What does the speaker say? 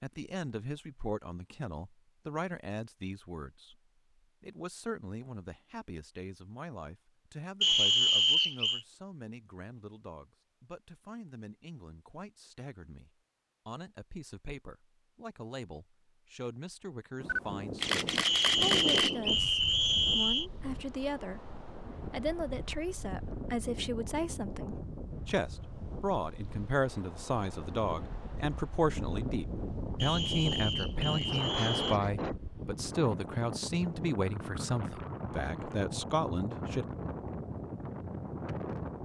At the end of his report on the kennel, the writer adds these words: "It was certainly one of the happiest days of my life to have the pleasure of looking over so many grand little dogs, but to find them in England quite staggered me." On it, a piece of paper, like a label, showed Mr. Wicker's fine skills. "Hold it this, one after the other. I then let that Therese up, as if she would say something." Chest, broad in comparison to the size of the dog, and proportionally deep. Palanquin after palanquin passed by, but still the crowd seemed to be waiting for something. Fact that Scotland should